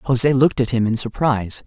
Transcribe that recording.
Jose looked at him in surprise.